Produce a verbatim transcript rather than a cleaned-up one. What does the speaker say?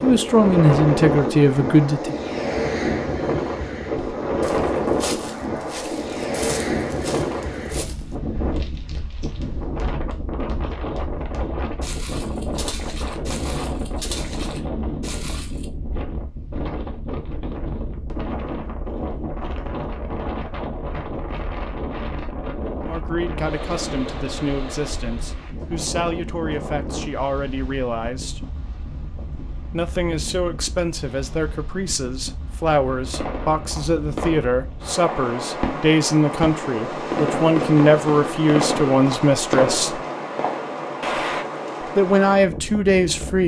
He was strong in his integrity of a good detective. Marguerite got accustomed to this new existence, whose salutary effects she already realized. Nothing is so expensive as their caprices, flowers, boxes at the theater, suppers, days in the country, which one can never refuse to one's mistress. But when I have two days free,